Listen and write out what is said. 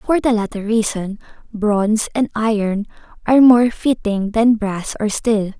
For the latter reason, bronze and iron are more fitting than brass or steel.